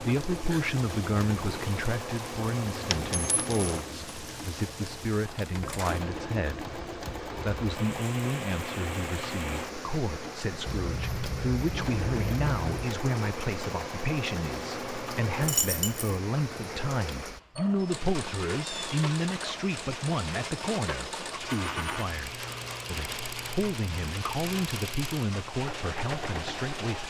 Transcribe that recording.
The upper portion of the garment was contracted for an instant in folds, as if the spirit had inclined its head. That was the only answer he received. "Court," said Scrooge, "through which we hurry now is where my place of occupation is, and has been for a length of time." "You know the poulterers in the next street but one, at the corner?" Scrooge inquired, holding him and calling to the people in the court for help and straightway